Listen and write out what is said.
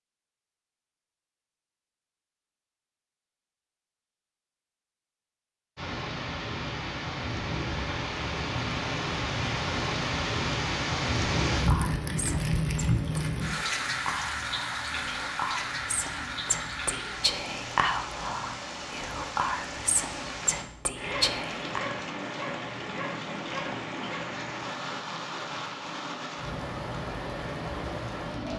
(no speech)